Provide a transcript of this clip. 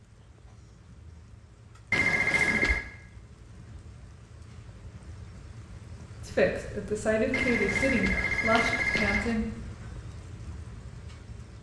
It's fixed. At the side of Kate is sitting, flushed, panting.